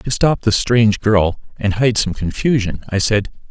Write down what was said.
To stop the strange girl and hide some confusion, I said,